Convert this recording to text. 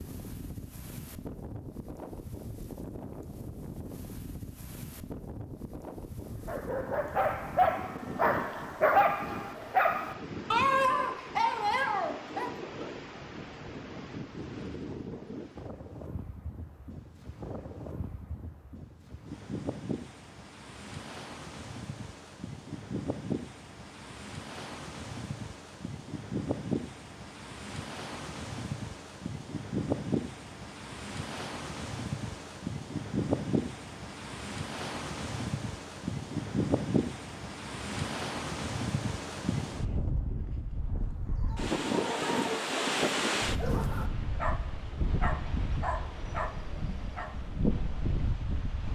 (no speech)